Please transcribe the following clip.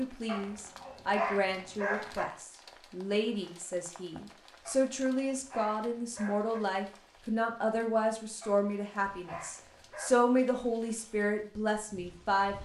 please, I grant your request. Lady, says he, so truly as God in this mortal life could not otherwise restore me to happiness, so may the Holy Spirit bless me 500